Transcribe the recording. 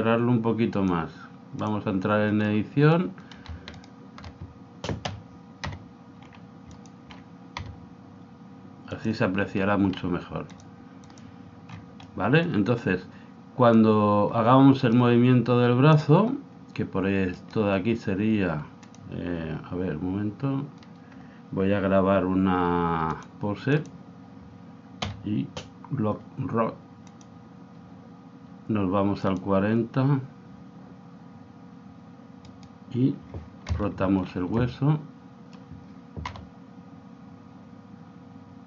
Cerrarlo un poquito más. Vamos a entrar en edición. Así se apreciará mucho mejor. ¿Vale? Entonces, cuando hagamos el movimiento del brazo, que por esto de aquí sería... a ver, un momento. Voy a grabar una pose. Y lock, rock. Nos vamos al 40. Y rotamos el hueso.